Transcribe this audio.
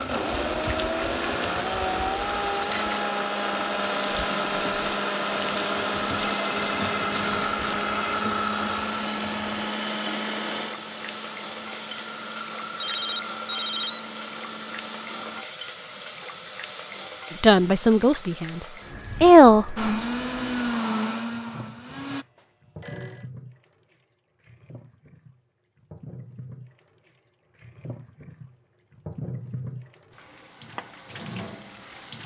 Done by some ghosty hand. Ew!